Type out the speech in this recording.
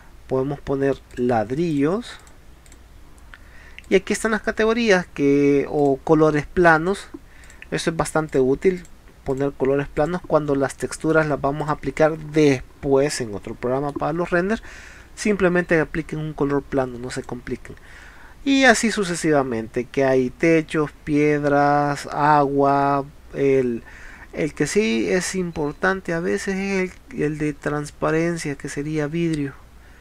podemos poner ladrillos, y aquí están las categorías o colores planos. Eso es bastante útil, poner colores planos cuando las texturas las vamos a aplicar después en otro programa para los renders. Simplemente apliquen un color plano, no se compliquen. Y así sucesivamente, que hay techos, piedras, agua. El que sí es importante a veces es el de transparencia, que sería vidrio.